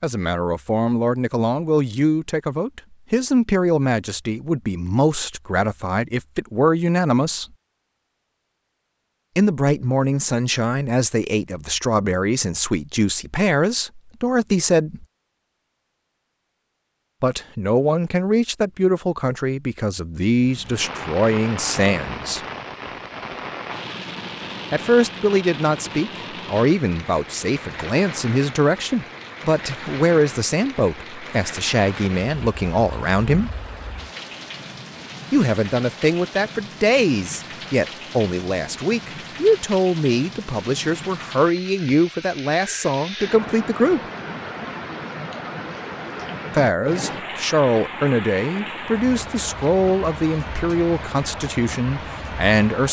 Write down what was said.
As a matter of form, Lord Nicolon, will you take a vote? His Imperial Majesty would be most gratified if it were unanimous." In the bright morning sunshine, as they ate of the strawberries and sweet juicy pears, Dorothy said, "But no one can reach that beautiful country because of these destroying sands." At first Billy did not speak, or even vouchsafe a glance in his direction. "But where is the sand-boat?" asked the Shaggy Man, looking all around him. "You haven't done a thing with that for days. Yet only last week you told me the publishers were hurrying you for that last song to complete the group." Thars, Charles Ernaday, produced the scroll of the Imperial Constitution, and